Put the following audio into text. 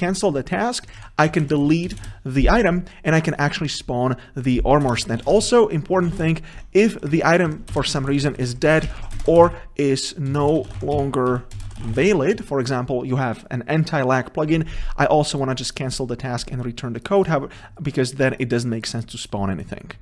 cancel the task, I can delete the item and I can actually spawn the armor stand. Also, important thing, if the item for some reason is dead or is no longer valid, for example, you have an anti-lag plugin, I also want to just cancel the task and return the code, because then it doesn't make sense to spawn anything.